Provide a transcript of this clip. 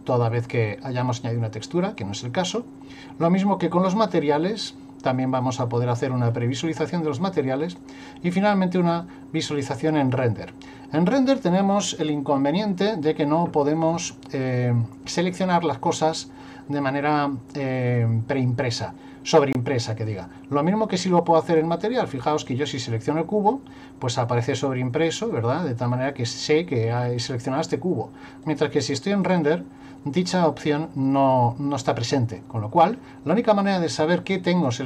toda vez que hayamos añadido una textura, que no es el caso. Lo mismo que con los materiales, también vamos a poder hacer una previsualización de los materiales y finalmente una visualización en render. En render tenemos el inconveniente de que no podemos seleccionar las cosas de manera preimpresa, sobreimpresa que diga. Lo mismo que si lo puedo hacer en material. Fijaos que yo si selecciono el cubo, pues aparece sobreimpreso, ¿verdad? De tal manera que sé que he seleccionado este cubo. Mientras que si estoy en render, dicha opción no está presente. Con lo cual, la única manera de saber qué tengo seleccionado